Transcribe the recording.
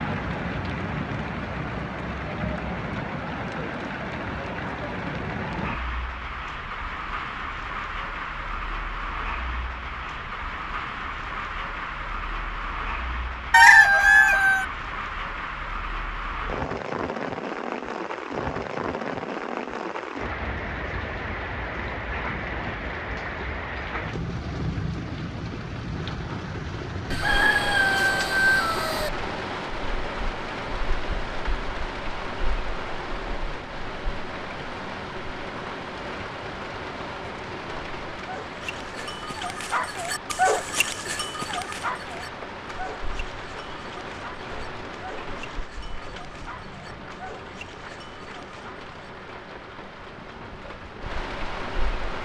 (no speech)